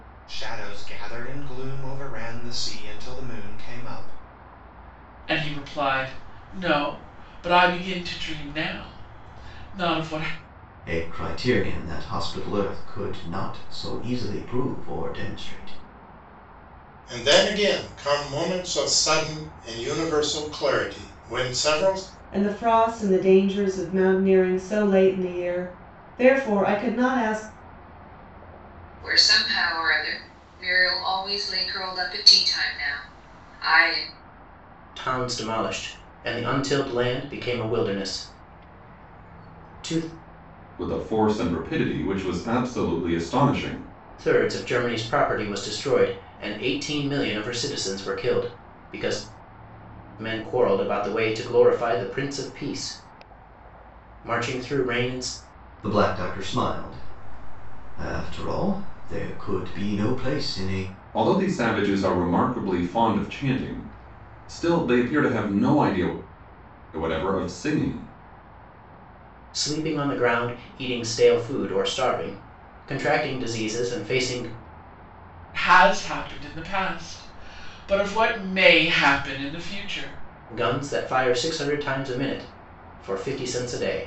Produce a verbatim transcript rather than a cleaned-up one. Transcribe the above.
Shadows gathered and gloom overran the sea until the moon came up. And he replied, "No, but I begin to dream now. Not of what..." A criterion that Hospital Earth could not so easily prove or demonstrate. And then again come moments of sudden and universal clarity, when several... And the frost and the dangers of mountaineering so late in the year. Therefore, I could not ask... Where somehow or other, Muriel always lay curled up at tea time now. I... Towns demolished, and the untilled land became a wilderness. Two... With a force and rapidity which was absolutely astonishing. Thirds of Germany's property was destroyed, and eighteen million of her citizens were killed, because men quarreled about the way to glorify the Prince of Peace. Marching through rains... The Black Doctor smiled. After all, there could be no place in a... Although these savages are remarkably fond of chanting, still they appear to have no idea whatever of singing. Sleeping on the ground, eating stale food or starving, contracting diseases and facing... has happened in the past, but of what may happen in the future. Guns that fire six hundred times a minute for fifty cents a day.